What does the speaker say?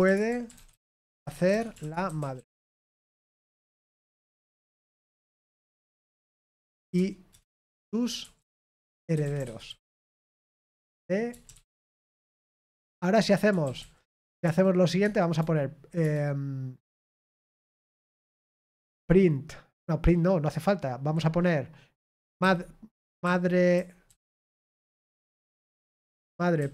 puede hacer la madre. Y sus herederos. Ahora si hacemos lo siguiente, vamos a poner print no hace falta, vamos a poner madre